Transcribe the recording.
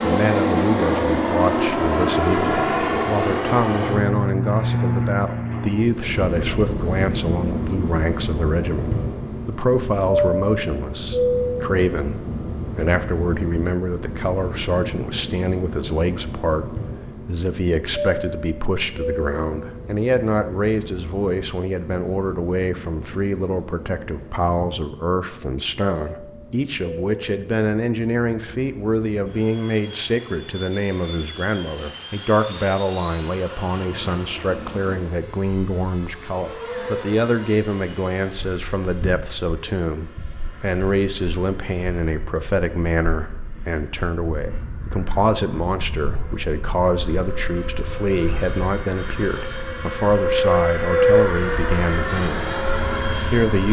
The men of the new regiment watched and listened eagerly, while their tongues ran on in gossip of the battle. The youth shot a swift glance along the blue ranks of the regiment. The profiles were motionless, craven, and afterward he remembered that the color sergeant was standing with his legs apart, as if he expected to be pushed to the ground. And he had not raised his voice when he had been ordered away from 3 little protective piles of earth and stone, each of which had been an engineering feat worthy of being made sacred to the name of his grandmother. A dark battle line lay upon a sun-struck clearing that gleamed orange color, but the other gave him a glance as from the depths of a tomb, and raised his limp hand in a prophetic manner and turned away. The composite monster which had caused the other troops to flee had not then appeared. On the farther side, artillery began to boom. Here the